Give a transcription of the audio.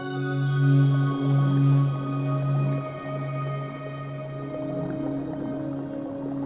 (no speech)